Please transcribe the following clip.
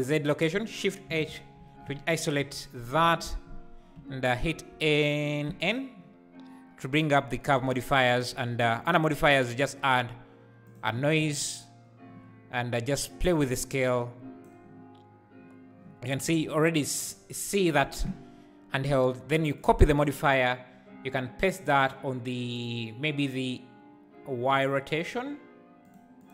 Z location, Shift H to isolate that, and hit N to bring up the curve modifiers, and other modifiers just add a noise and just play with the scale. You can see already see that handheld. Then you copy the modifier, you can paste that on the maybe the Y rotation.